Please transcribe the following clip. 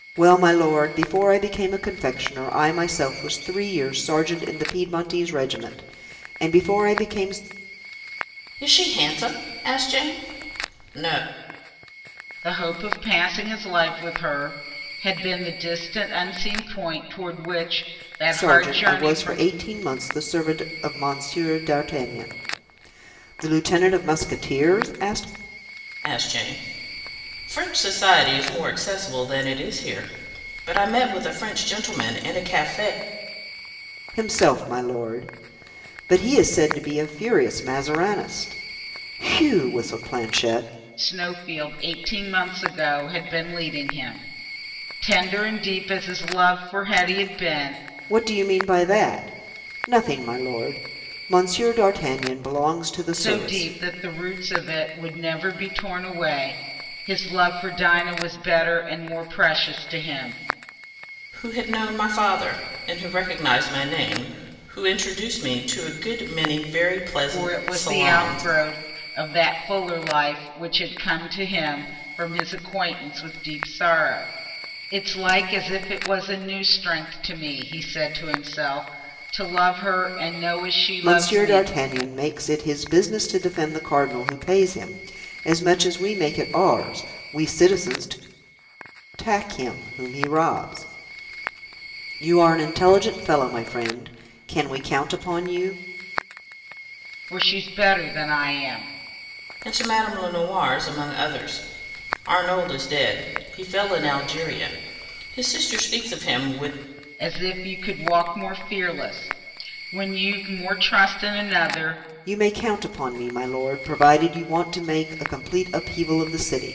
Well, my lord, before I became a confectioner, I myself was 3 years sergeant in the Piedmontese regiment, and before I became... Is she handsome? asked Jane. No. The hope of passing his life with her had been the distant, unseen point toward which that hard journey... I was for 18 months the servant of Monsieur d'Artagnan. The lieutenant of musketeers? asked Jane. French society is more accessible than it is here, but I met with a French gentleman in a café. Himself, my lord. But he is said to be a furious Mazarinist. Phew, whistled Planchet. Snowfield, 18 months ago, had been leading him. Tender and deep as his love for Hetty had been. What do you mean by that? Nothing, my lord. Monsieur d'Artagnan belongs to the service. So deep that the roots of it would never be torn away. His love for Dinah was better and more precious to him. Who had known my father, and who recognized my name, who introduced me to a good many very pleasant salons. For it was the outgrowth of that fuller life which had come to him from his acquaintance with deep sorrow. It's like as if it was a new strength to me, he said to himself, to love her and know as she loves me. Monsieur d'Artagnan makes it his business to defend the cardinal who pays him, as much as we make it ours, we citizens, to attack him whom he robs. You are an intelligent fellow, my friend. Can we count upon you? For she's better than I am. And to Madame Lenoir's, among others. Arnold is dead. He fell in Algeria. His sister speaks of him with... As if you could walk more fearless. When you've more trust in another... You may count upon me, my lord, provided you want to make a complete upheaval of the city.